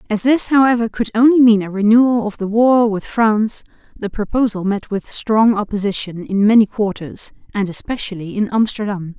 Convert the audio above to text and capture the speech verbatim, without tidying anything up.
As this, however, could only mean a renewal of the war with France, the proposal met with strong opposition in many quarters, and especially in Amsterdam.